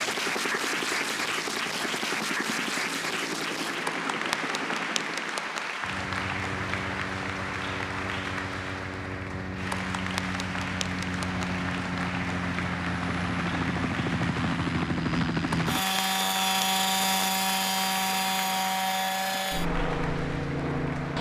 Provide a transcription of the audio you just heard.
(no speech)